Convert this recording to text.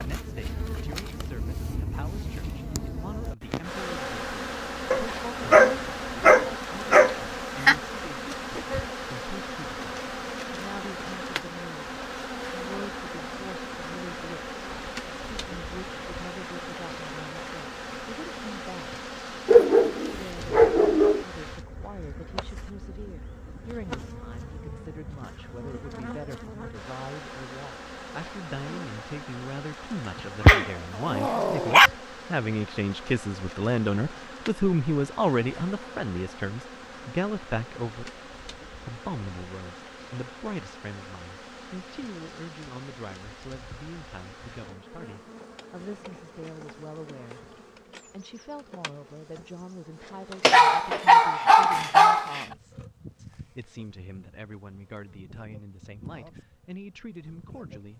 Next day, during a service in the palace church, in honor of the emperor's birthday, During this time, he considered much whether it would be better for him to ride or walk. After dining and taking rather too much of the Hungarian wine, Nicholas, having exchanged kisses with the landowner, with whom he was already on the friendliest terms, galloped back over abominable roads in the brightest frame of mind, continually urging on the driver so as to be in time for the governor's party. Of this Mrs. Dale was well aware, and she felt, moreover, that John was entitled to the opportunity of shooting both cause. It seemed to him that everyone regarded the Italian in the same light, and he treated him cordially